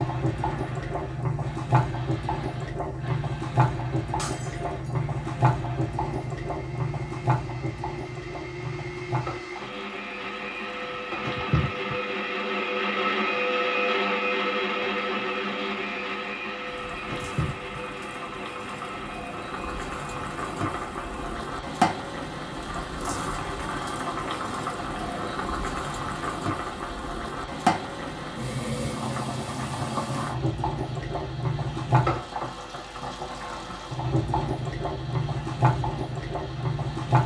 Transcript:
(no speech)